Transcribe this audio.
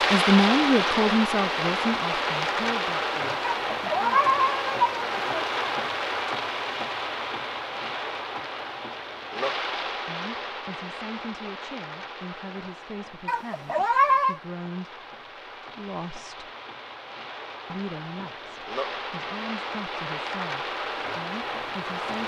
As the man who had called himself Wilson Austin heard that voice, as he sank into a chair and covered his face with his hands, he groaned, "Lost." Guido relaxed. His arms dropped to his side, and as he sank